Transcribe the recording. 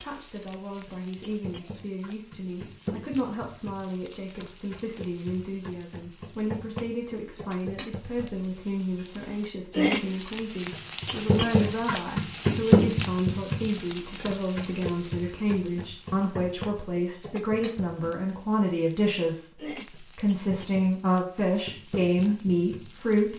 Attached as I was by his eagerness to be of use to me, I could not help smiling at Jacob's simplicity and enthusiasm when he proceeded to explain that this person with whom he was so anxious to make me acquainted was a learned rabbi, who at this time taught Hebrew to several of the gownsmen of Cambridge, on which were placed the greatest number and quantity of dishes, consisting of fish, game, meat, fruit,